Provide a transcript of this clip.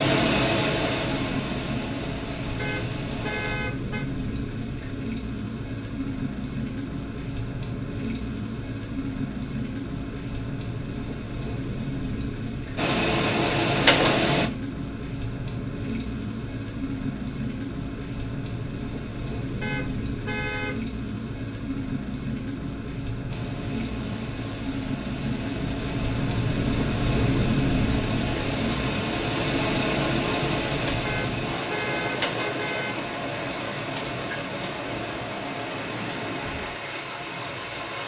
(no speech)